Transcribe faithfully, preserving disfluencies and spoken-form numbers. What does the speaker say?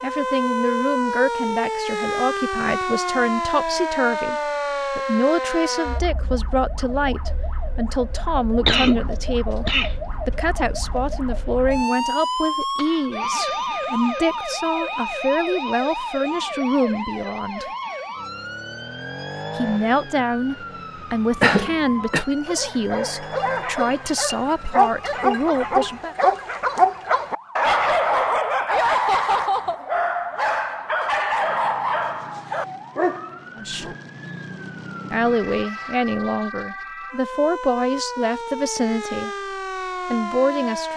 Everything in the room Girk and Dexter had occupied was turned topsy-turvy, but no trace of Dick was brought to light until Tom looked under the table. The cutout spot in the flooring went up with ease, and Dick saw a fairly well-furnished room beyond. He knelt down, and with the can between his heels, tried to saw apart a rope which bound. alleyway any longer. The four boys left the vicinity, and boarding a